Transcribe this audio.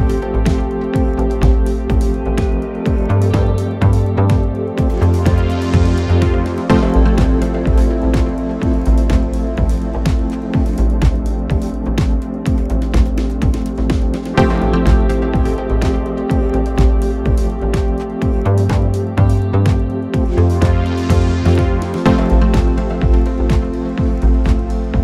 (no speech)